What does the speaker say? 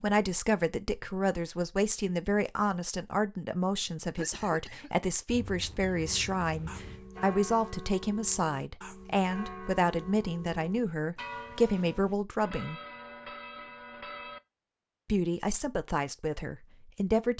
When I discovered that Dick Carruthers was wasting the very honest and ardent emotions of his heart at this feverish fairy's shrine, I resolved to take him aside, and, without admitting that I knew her, give him a verbal drubbing. Beauty, I sympathized with her, endeavored